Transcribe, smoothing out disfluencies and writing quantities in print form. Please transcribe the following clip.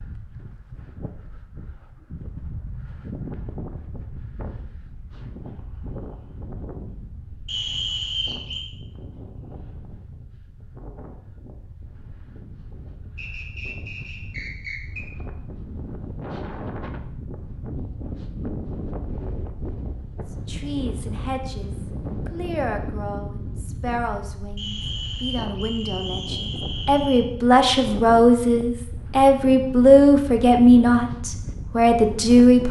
Trees and hedges clearer grow, sparrows' wings beat on window ledges. Every blush of roses, every blue forget-me-not, where the dewy